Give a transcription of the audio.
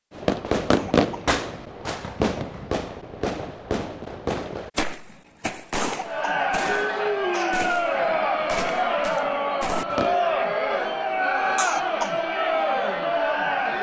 (no speech)